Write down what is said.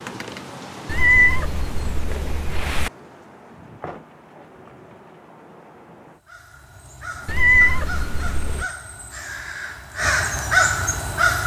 (no speech)